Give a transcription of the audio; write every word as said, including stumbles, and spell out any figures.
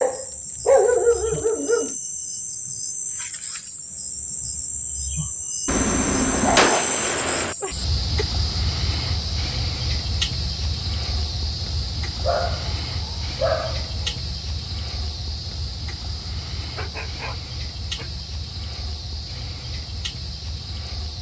(no speech)